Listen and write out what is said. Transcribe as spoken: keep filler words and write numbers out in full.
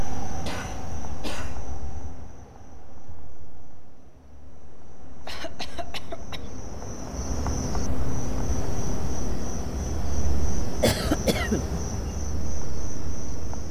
(no speech)